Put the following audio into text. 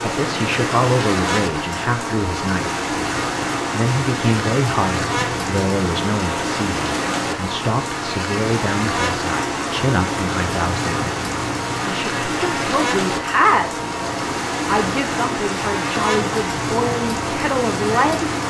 At this he shook all over with rage, and half drew his knife. Then he became very hard, though there was no one to see him, and stalked severely down the hillside, chin up and eyebrows down. I should put the pilgrim's hat. I'd give something for a jolly good boiling kettle of lead.